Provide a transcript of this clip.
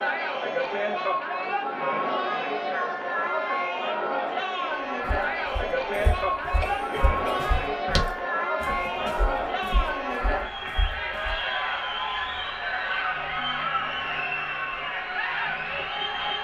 (no speech)